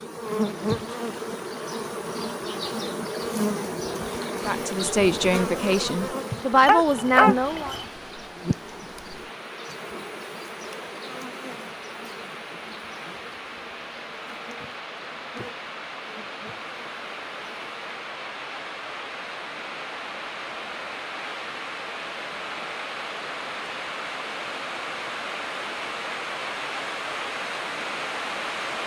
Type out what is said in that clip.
Back to the States during vacation. The Bible was now no longer...